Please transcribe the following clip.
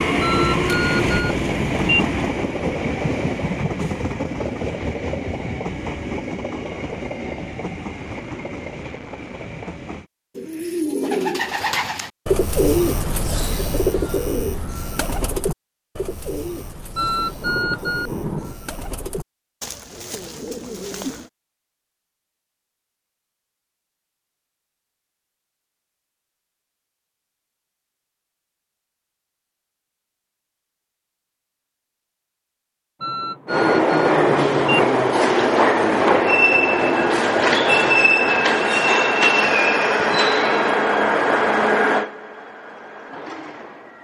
(no speech)